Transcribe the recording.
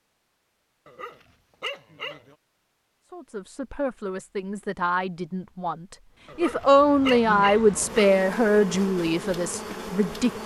Sorts of superfluous things that I didn't want. If only I would spare her Julie for this ridiculous